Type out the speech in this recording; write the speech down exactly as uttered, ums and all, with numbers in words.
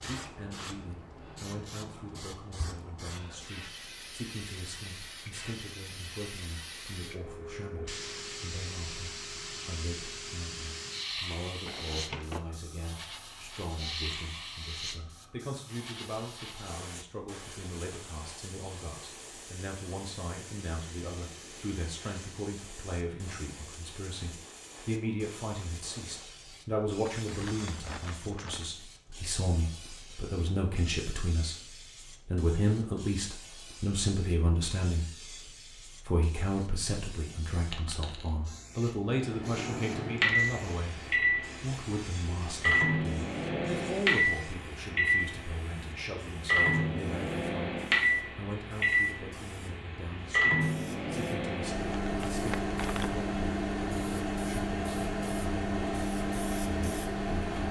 Weak and bleeding, I went out through the broken window and down the street, seeking to escape, instinctively and brokenly from the awful shambles. And then after, I lived nightmare. Tomorrow the all will rise again, strong, wisdom, and discipline. They constituted the balance of power in the struggle between the labour castes and the oligarchs, and now to one side and now to the other, through their strength according to the play of intrigue and conspiracy. The immediate fighting had ceased, and I was watching the balloon attack on fortresses. He saw me, but there was no kinship between us, and with him, at least, no sympathy or understanding, for he cowered perceptibly and dragged himself on. A little later, the question came to me in another way. What would the master do if all the poor people should refuse to pay rent and shelter themselves from the American fire? I went out through the broken window and down the street, seeking to escape and escape and escape.